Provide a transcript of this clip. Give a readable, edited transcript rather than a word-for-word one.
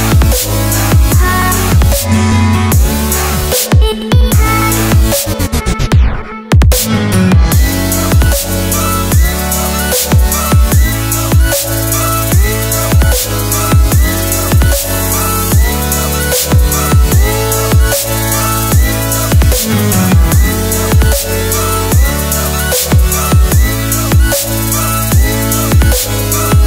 (no speech)